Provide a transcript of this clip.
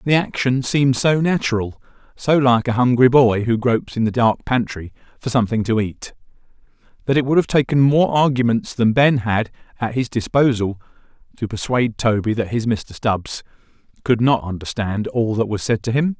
The action seemed so natural, so like a hungry boy who gropes in the dark pantry for something to eat, that it would have taken more arguments than Ben had at his disposal to persuade Toby that his Mr. Stubbs could not understand all that was said to him.